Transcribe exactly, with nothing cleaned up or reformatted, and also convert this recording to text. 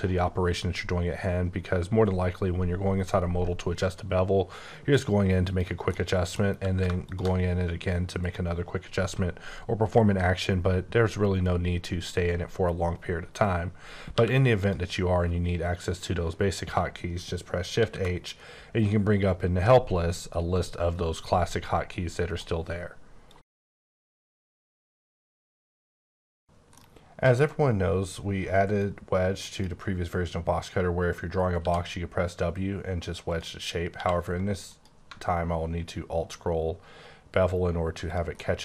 to the operation that you're doing at hand, because more than likely when you're going inside a modal to adjust the bevel, you're just going in to make a quick adjustment and then going in it again to make another quick adjustment or perform an action, but there's really no need to stay in it for a long period of time. But in the event that you are and you need access to those basic hotkeys, just press Shift H and you can bring up in the help list a list of those classic hotkeys that are still there. As everyone knows, we added wedge to the previous version of Box Cutter, where if you're drawing a box you can press W and just wedge the shape. However, in this time I'll need to Alt scroll bevel in order to have it catch